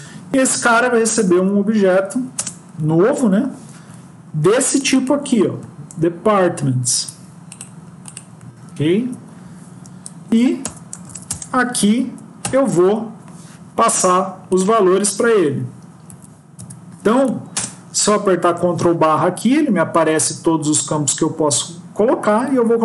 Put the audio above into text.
E esse cara vai receber um objeto novo, né? Desse tipo aqui, ó, departments. Ok? E aqui eu vou passar os valores para ele. Então, se eu apertar Ctrl+ aqui, ele me aparece todos os campos que eu posso colocar e eu vou